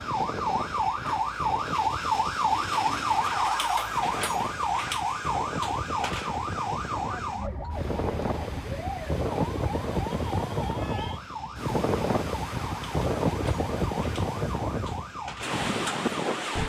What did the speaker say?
(no speech)